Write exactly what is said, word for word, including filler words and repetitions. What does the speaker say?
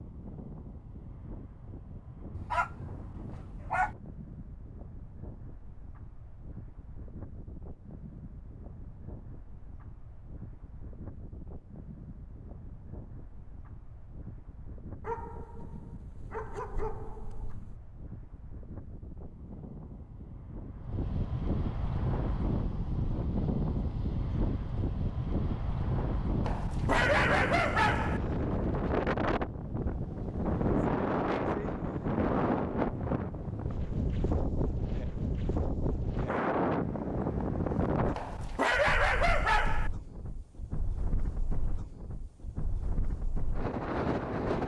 (no speech)